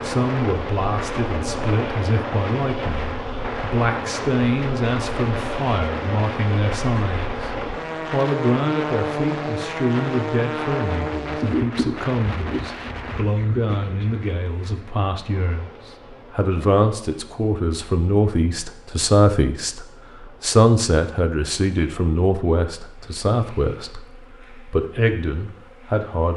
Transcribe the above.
Some were blasted and split as if by lightning, black stains as from fire marking their sides, while the ground at their feet was strewn with dead fir needles and heaps of cones, blown down in the gales of past years. Had advanced its quarters from northeast to southeast. Sunset had receded from northwest to southwest, but Egdon had hardly